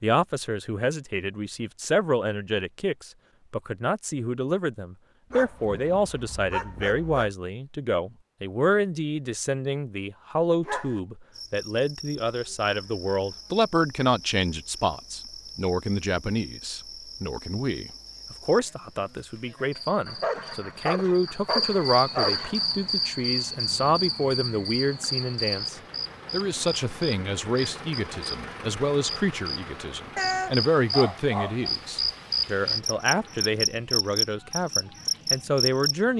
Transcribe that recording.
The officers who hesitated received several energetic kicks, but could not see who delivered them. Therefore, they also decided, very wisely, to go. They were indeed descending the hollow tube that led to the other side of the world. The leopard cannot change its spots, nor can the Japanese, nor can we. Of course, Dot thought this would be great fun, so the kangaroo took her to the rock where they peeped through the trees and saw before them the weird scene and dance. There is such a thing as race egotism, as well as creature egotism, and a very good thing it is. Until after they had entered Ruggedo's cavern, and so they were journeying